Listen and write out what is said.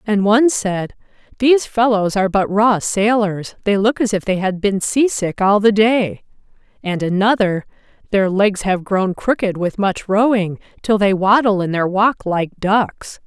And one said, "These fellows are but raw sailors. They look as if they had been seasick all the day." And another, "Their legs have grown crooked with much rowing, till they waddle in their walk like ducks."